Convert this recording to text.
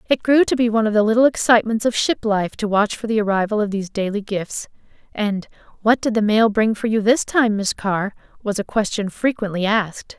It grew to be one of the little excitements of ship life to watch for the arrival of these daily gifts. And, "What did the mail bring for you this time, Miss Carr?" was a question frequently asked.